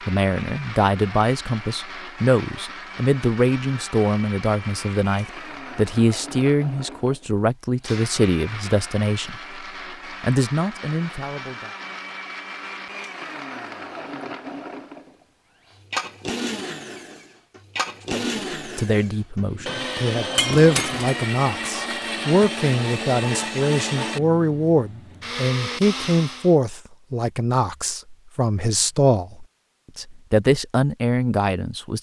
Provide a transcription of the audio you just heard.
The mariner, guided by his compass, knows, amid the raging storm and the darkness of the night, that he is steering his course directly to the city of his destination, and is not an infallible guide. To their deep emotion. He had lived like a Nox, working without inspiration or reward, and he came forth like a Nox from his stall. That this unerring guidance was